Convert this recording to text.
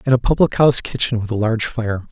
and a public house kitchen with a large fire.